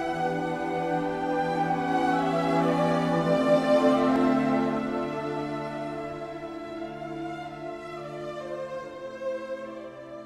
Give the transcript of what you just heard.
(no speech)